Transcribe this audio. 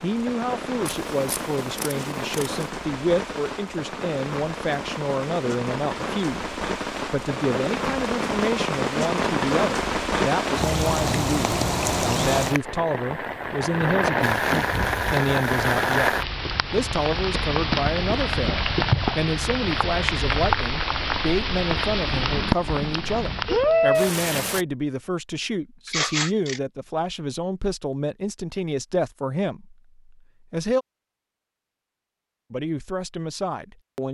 He knew how foolish it was for the stranger to show sympathy with or interest in one faction or another in the mountain feud, but to give any kind of information of one to the other, that was unwise indeed. Now Bad Rufe Tolliver was in the hills again, and the end was not yet. This Tolliver was covered by another phalanx, and in so many flashes of lightning, the 8 men in front of him were covering each other, every man afraid to be the first to shoot, since he knew that the flash of his own pistol meant instantaneous death for him. As Hale, but he thrust him aside.